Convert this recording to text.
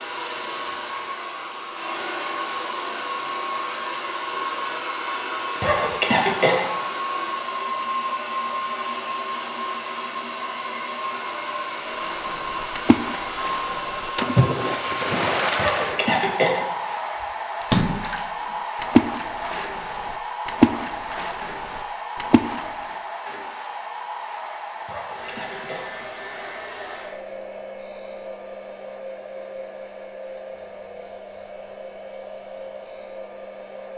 (no speech)